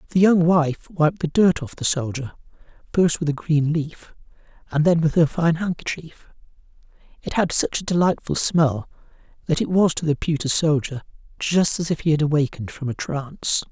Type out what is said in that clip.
The young wife wiped the dirt off the soldier, first with a green leaf, and then with her fine handkerchief. It had such a delightful smell that it was to the pewter soldier just as if he had awakened from a trance.